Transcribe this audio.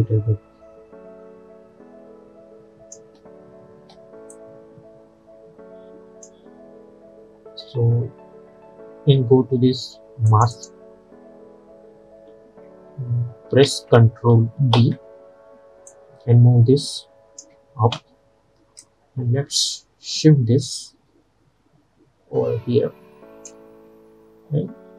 little bit. So then go to this mask, press Ctrl D and move this up, and let's shift this over here. Okay.